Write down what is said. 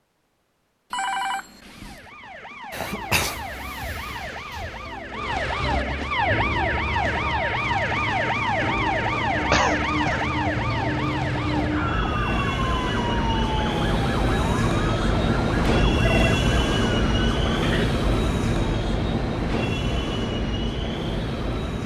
(no speech)